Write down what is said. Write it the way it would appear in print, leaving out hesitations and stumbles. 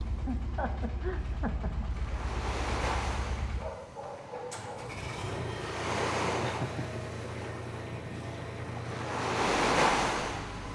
(no speech)